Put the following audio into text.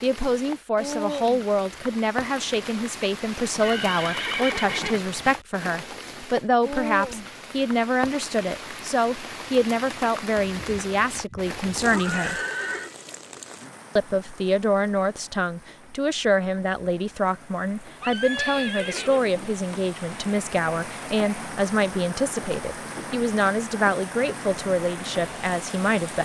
The opposing force of a whole world could never have shaken his faith in Priscilla Gower or touched his respect for her. But though, perhaps, he had never understood it, so he had never felt very enthusiastically concerning her. Slip of Theodora North's tongue to assure him that Lady Throckmorton had been telling her the story of his engagement to Miss Gower, and, as might be anticipated, he was not as devoutly grateful to her ladyship as he might have been.